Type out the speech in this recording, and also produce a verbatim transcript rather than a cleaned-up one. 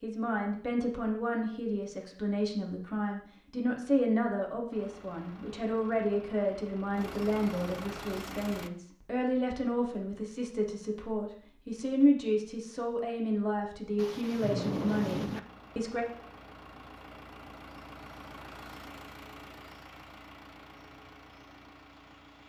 His mind, bent upon one hideous explanation of the crime, did not see another obvious one, which had already occurred to the mind of the landlord of the Three Spaniards. Early left an orphan with a sister to support, he soon reduced his sole aim in life to the accumulation of money. His great